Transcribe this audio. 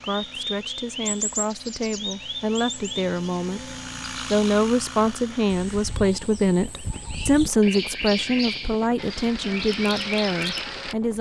Garth stretched his hand across the table and left it there a moment, though no responsive hand was placed within it. Simpson's expression of polite attention did not vary, and his